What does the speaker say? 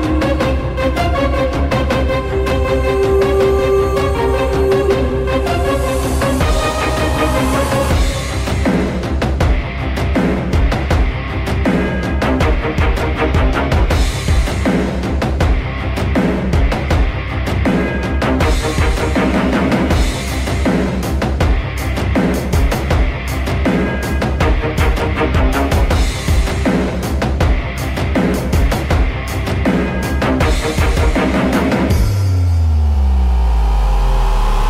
(no speech)